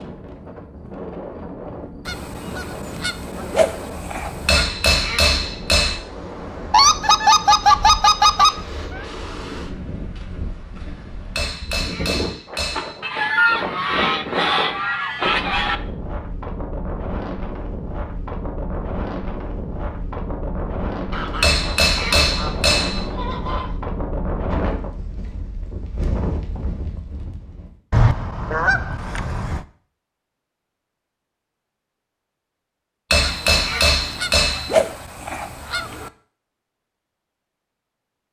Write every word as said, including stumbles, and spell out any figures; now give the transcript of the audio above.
(no speech)